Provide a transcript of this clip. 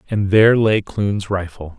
and there lay Clune's rifle.